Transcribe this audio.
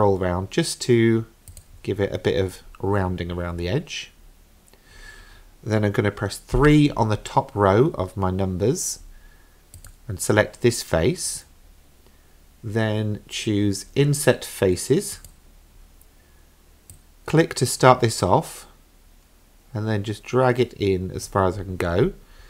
roll around just to give it a bit of rounding around the edge. Then I'm going to press 3 on the top row of my numbers and select this face. Then choose Inset Faces. Click to start this off and then just drag it in as far as I can go.